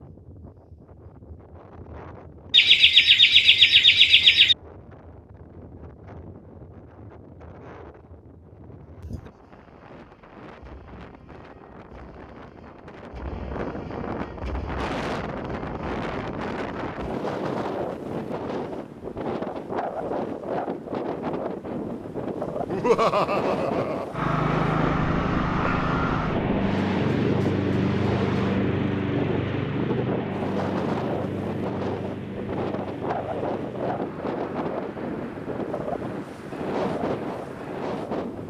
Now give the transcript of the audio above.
(no speech)